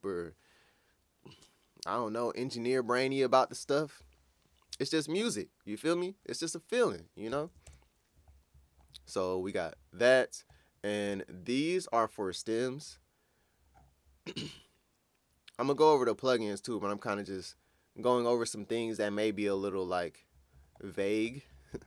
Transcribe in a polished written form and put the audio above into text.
super, I don't know, engineer brainy about the stuff. It's just music, you feel me? It's just a feeling, you know? So we got that, and these are for stems. I'm gonna go over the plugins too, but I'm kind of just going over some things that may be a little like vague.